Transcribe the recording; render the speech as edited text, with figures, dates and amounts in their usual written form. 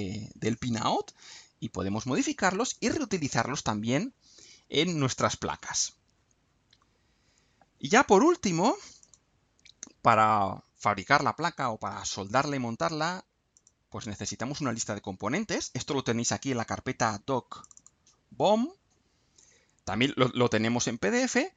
del pinout y podemos modificarlos y reutilizarlos también en nuestras placas. Y ya por último, para fabricar la placa o para soldarla y montarla, pues necesitamos una lista de componentes. Esto lo tenéis aquí en la carpeta doc.bom. También lo tenemos en PDF.